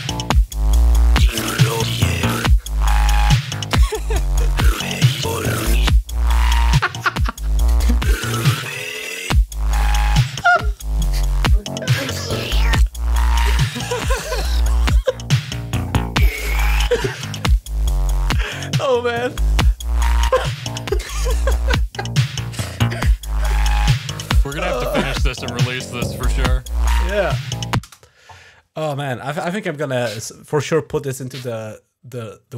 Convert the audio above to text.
Oh man. We're gonna have to finish this and release this for sure. Yeah. Oh man, I think I'm gonna for sure put this into the